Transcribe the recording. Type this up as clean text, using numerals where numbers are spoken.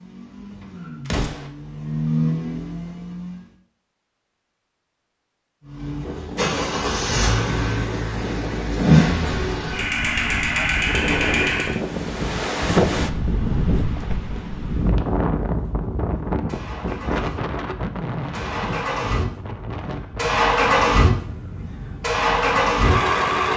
(no speech)